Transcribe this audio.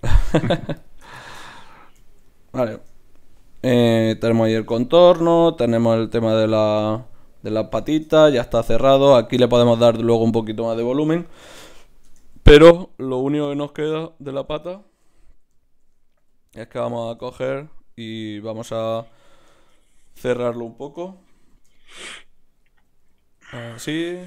Vale. Tenemos ahí el contorno, tenemos el tema de las patitas, ya está cerrado. Aquí le podemos dar luego un poquito más de volumen. Pero lo único que nos queda de la pata es que vamos a coger y vamos a cerrarlo un poco. Así.